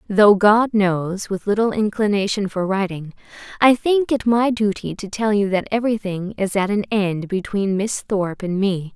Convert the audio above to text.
Though God knows, with little inclination for writing, I think it my duty to tell you that everything is at an end between Miss Thorpe and me.